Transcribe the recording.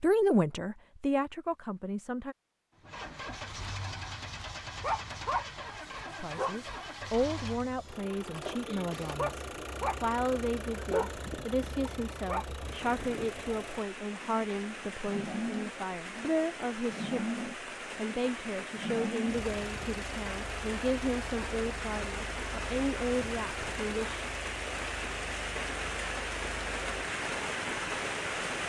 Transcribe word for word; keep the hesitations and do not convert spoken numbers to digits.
During the winter, theatrical companies sometimes prices, old worn-out plays and cheap melodramas. While they did this, Odysseus himself sharpened it to a point and hardened the point in the fire. Mother of his ship and begged her to show him the way to the town and give him some old bodies or any old yacht from which